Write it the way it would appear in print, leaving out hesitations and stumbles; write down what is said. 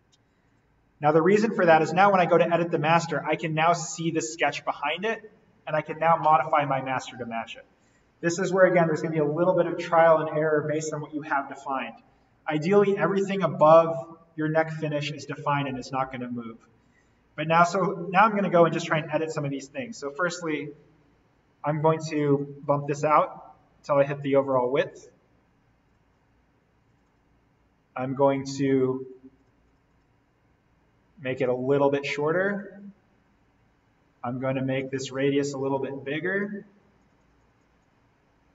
Now the reason for that is now when I go to edit the master, I can now see the sketch behind it, and I can now modify my master to match it. This is where, again, there's going to be a little bit of trial and error based on what you have defined. Ideally, everything above your neck finish is defined and is not going to move. But now I'm going to go and just try and edit some of these things. So firstly, I'm going to bump this out until I hit the overall width. I'm going to make it a little bit shorter. I'm going to make this radius a little bit bigger.